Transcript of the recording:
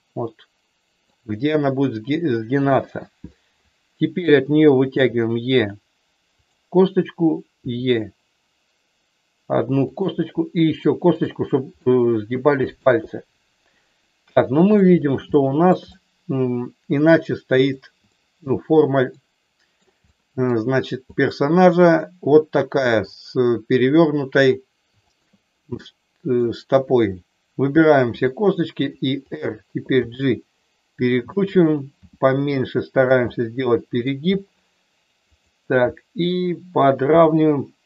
Вот. Где она будет сгинаться. Теперь от нее вытягиваем Е косточку, Е одну косточку и еще косточку, чтобы сгибались пальцы. Так, ну мы видим, что у нас иначе стоит форма, значит, персонажа вот такая, с перевернутой стопой. Выбираем все косточки и R, теперь G перекручиваем, поменьше стараемся сделать перегиб. Так, и подравниваем